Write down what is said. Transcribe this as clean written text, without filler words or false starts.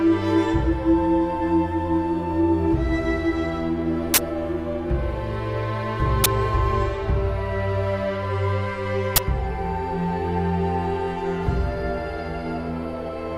(no speech)